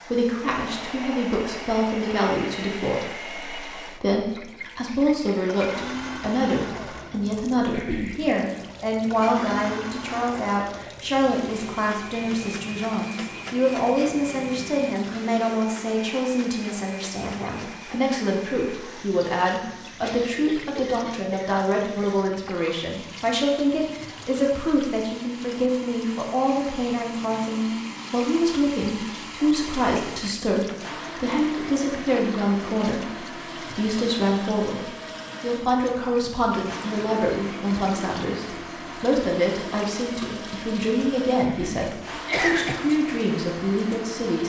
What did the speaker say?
With a crash 2 heavy books fell from the gallery to the floor. Then, as Bolsover looked, another, and yet another. Here, and while Guy lifted Charles out, Charlotte was clasped in her sister's arms. You have always misunderstood him, I might almost say chosen to misunderstand him. An excellent proof, he would add, of the truth of the doctrine of direct verbal inspiration. I shall think it is a proof that you can forgive me for all the pain I'm causing you. While he was looking, too surprised to stir, the hand disappeared round the corner. Eustace ran forward. "You'll find your correspondence in the library," went on Sanders. "Most of it I've seen to. I've been dreaming again," he said. "Such queer dreams of beleaguered cities